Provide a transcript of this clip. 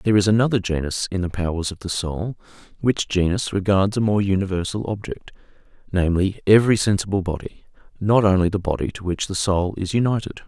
There is another genus in the powers of the soul, which genus regards a more universal object, namely every sensible body, not only the body to which the soul is united.